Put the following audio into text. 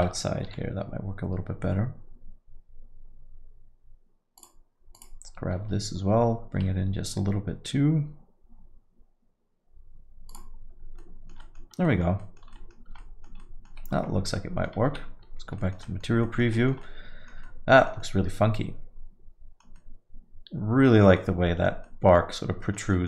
outside here. That might work a little bit better. Let's grab this as well, bring it in just a little bit too. There we go. That looks like it might work. Let's go back to the material preview. That looks really funky. Really like the way that bark sort of protrudes